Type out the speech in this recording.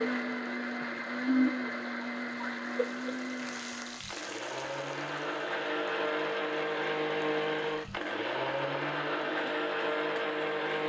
(no speech)